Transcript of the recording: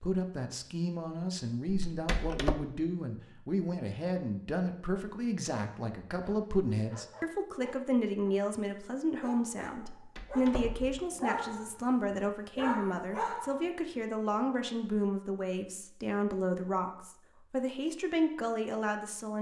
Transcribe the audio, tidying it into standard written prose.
put up that scheme on us and reasoned out what we would do, and we went ahead and done it perfectly exact like a couple of puddin'-heads. The cheerful click of the knitting needles made a pleasant home sound, and in the occasional snatches of slumber that overcame her mother, Sylvia could hear the long rushing boom of the waves down below the rocks, for the Haysterbank gully allowed the sullen